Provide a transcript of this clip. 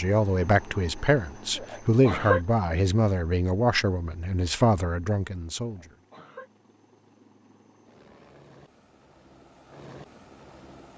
all the way back to his parents, who lived hard by, his mother being a washerwoman and his father a drunken soldier.